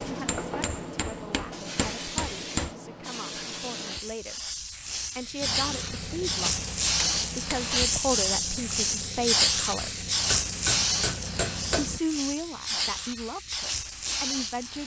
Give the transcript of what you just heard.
He had expected to overlap it at a party that was to come off a fortnight later, and she had got it to please Lottie, because he had told her that pink was his favorite color. He soon realized that he loved her, and he ventured